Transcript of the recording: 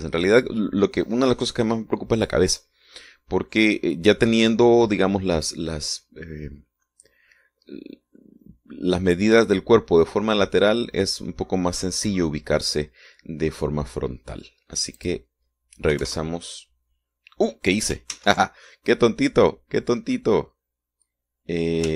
En realidad, una de las cosas que más me preocupa es la cabeza. Porque ya teniendo, digamos, las medidas del cuerpo de forma lateral, es un poco más sencillo ubicarse de forma frontal. Así que regresamos. ¿Qué hice? ¡Qué tontito! ¡Qué tontito!